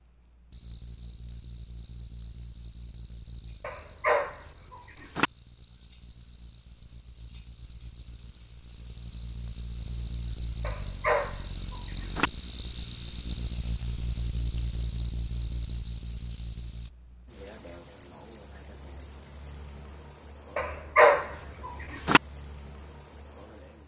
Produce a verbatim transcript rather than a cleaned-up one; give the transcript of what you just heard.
(no speech)